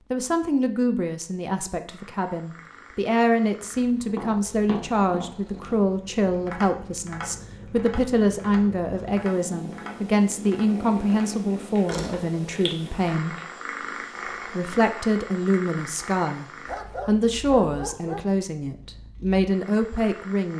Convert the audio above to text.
There was something lugubrious in the aspect of the cabin. The air in it seemed to become slowly charged with the cruel chill of helplessness, with the pitiless anger of egoism against the incomprehensible form of an intruding pain. Reflected a luminous sky, and the shores enclosing it made an opaque ring